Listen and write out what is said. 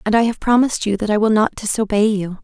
and I have promised you that I will not disobey you.